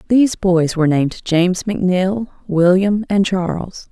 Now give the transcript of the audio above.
These boys were named James McNeil, William, and Charles.